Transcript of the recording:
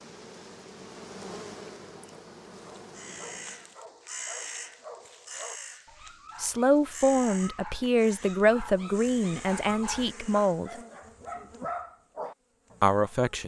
Slow-formed appears the growth of green and antique mold. Our affection